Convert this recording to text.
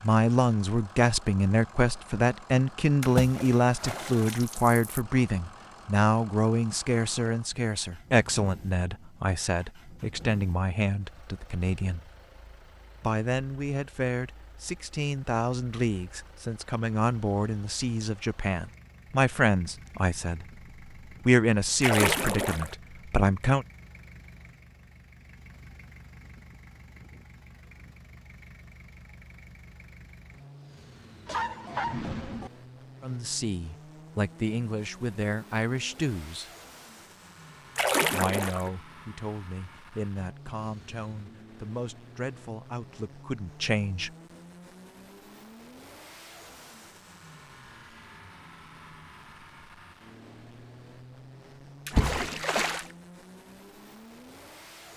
My lungs were gasping in their quest for that enkindling elastic fluid required for breathing, now growing scarcer and scarcer. "Excellent, Ned," I said, extending my hand to the Canadian. By then we had fared 16,000 leagues since coming on board in the seas of Japan. "My friends," I said, "we are in a serious predicament, but I'm from the sea, like the English with their Irish stews." "I know," he told me, in that calm tone the most dreadful outlook couldn't change.